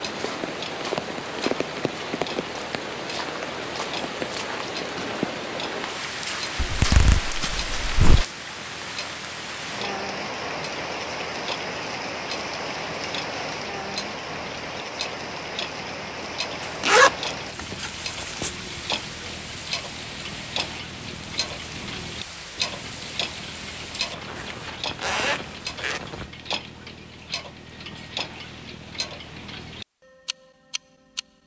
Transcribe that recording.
(no speech)